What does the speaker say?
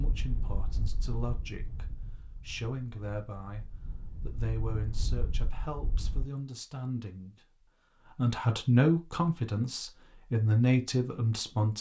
much importance to logic, showing thereby that they were in search of helps for the understanding, and had no confidence in the native and spontaneous